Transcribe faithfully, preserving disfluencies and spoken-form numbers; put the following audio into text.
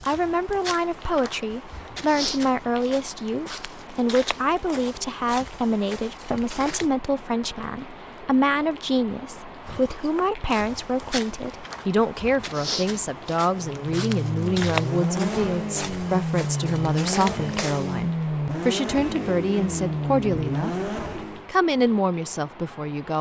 I remember a line of poetry, learnt in my earliest youth, and which I believe to have emanated from a sentimental Frenchman, a man of genius, with whom my parents were acquainted. "He don't care for a thing 'cept dogs and reading and mooning round woods and fields." Reference to her mother softened Caroline, for she turned to Bertie and said cordially enough, "Come in and warm yourself before you go.